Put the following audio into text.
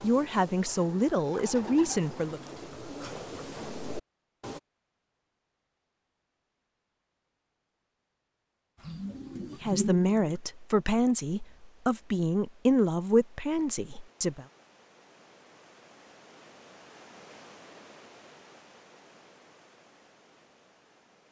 Your having so little is a reason for looking. Has the merit for Pansy of being in love with Pansy. Isabel.